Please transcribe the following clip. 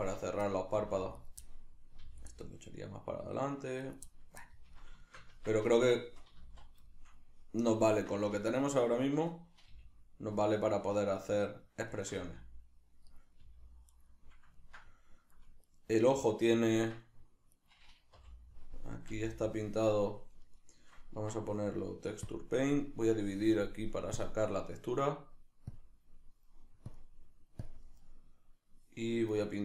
para cerrar los párpados. Esto me echaría más para adelante. Pero creo que nos vale con lo que tenemos ahora mismo. Nos vale para poder hacer expresiones. El ojo tiene... Aquí está pintado. Vamos a ponerlo Texture Paint. Voy a dividir aquí para sacar la textura. Y voy a pintar.